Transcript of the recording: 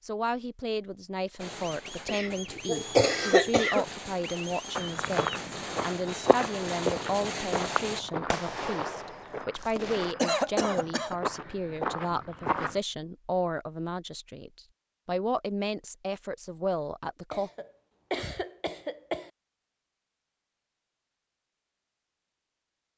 So while he played with his knife and fork, pretending to eat, he was really occupied in watching his birds, and in studying them with all the penetration of a priest, which, by the way, is generally far superior to that of a physician or of a magistrate. By what immense efforts of will at the cost